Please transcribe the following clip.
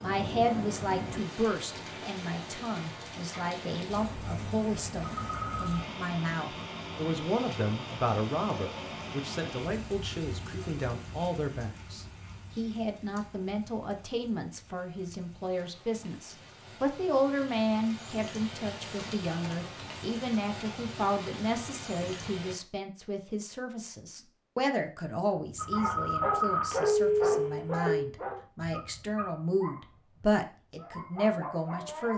My head was like to burst, and my tongue was like a lump of holystone in my mouth. There was one of them about a robber, which sent delightful chills creeping down all their backs. He had not the mental attainments for his employer's business, but the older man kept in touch with the younger, even after he found it necessary to dispense with his services. Weather could always easily influence the surface of my mind, my external mood, but it could never go much further.